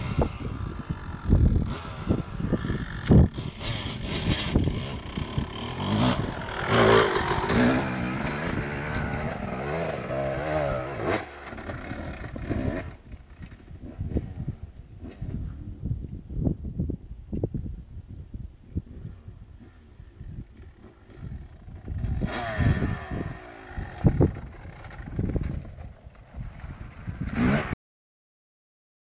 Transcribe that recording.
(no speech)